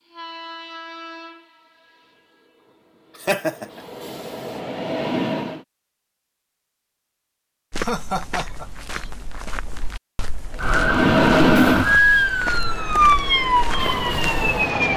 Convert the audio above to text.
(no speech)